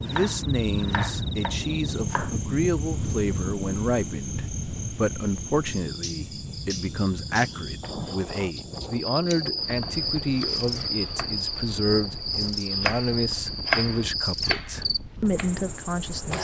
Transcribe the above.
This names a cheese of agreeable flavor when ripened, but unfortunately it becomes acrid with age. The honored antiquity of it is preserved in the anonymous English couplet: Intermittent of consciousness